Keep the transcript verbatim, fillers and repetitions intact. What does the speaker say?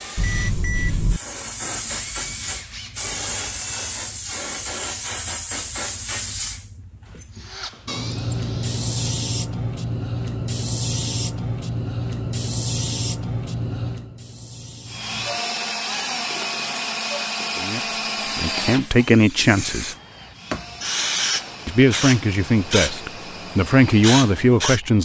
Can't take any chances. Be as frank as you think best. The franker you are, the fewer questions